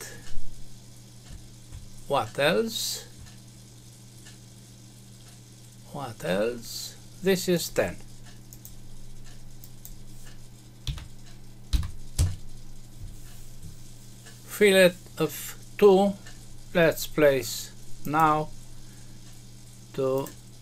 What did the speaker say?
What else? What else? This is 10. Fillet of 2. Let's place now 2